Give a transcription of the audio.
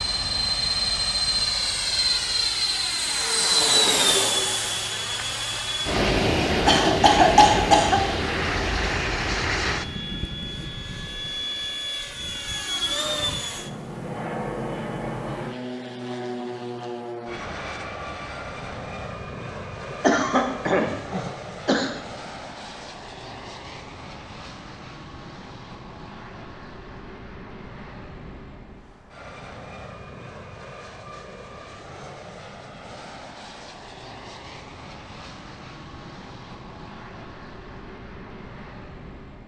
(no speech)